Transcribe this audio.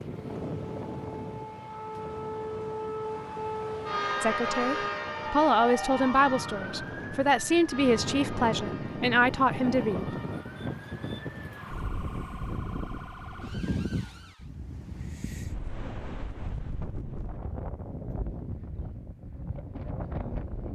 Secretary, Paula always told him Bible stories, for that seemed to be his chief pleasure, and I taught him to read.